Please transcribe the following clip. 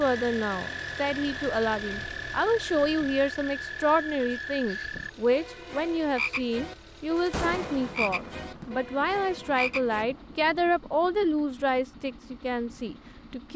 further now, said he to Aladdin. I will show you here some extraordinary things, which, when you have seen, you will thank me for. But while I strike a light, gather up all the loose dry sticks you can see, to